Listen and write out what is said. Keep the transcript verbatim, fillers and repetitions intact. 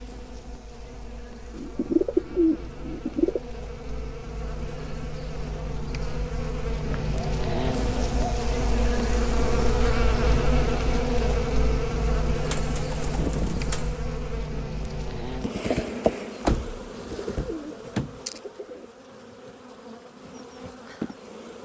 (no speech)